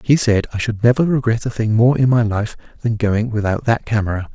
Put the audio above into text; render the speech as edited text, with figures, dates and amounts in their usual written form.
He said I should never regret a thing more in my life than going without that camera.